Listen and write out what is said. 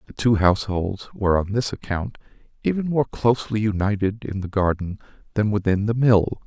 The two households were on this account even more closely united in the garden than within the mill,